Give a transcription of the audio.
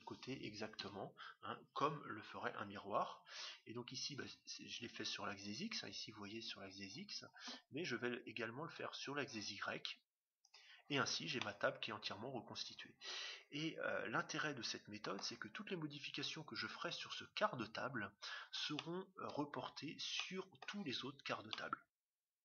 côté exactement, hein, comme le ferait un miroir. Et donc ici, je l'ai fait sur l'axe des X, hein, ici vous voyez sur l'axe des X, mais je vais également le faire sur l'axe des Y, et ainsi j'ai ma table qui est entièrement reconstituée. Et l'intérêt de cette méthode, c'est que toutes les modifications que je ferai sur ce quart de table seront reportées sur tous les autres quarts de table.